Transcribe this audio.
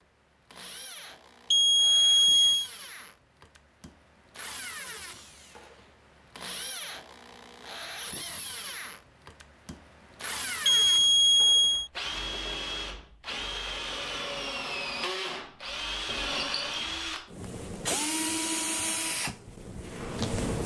(no speech)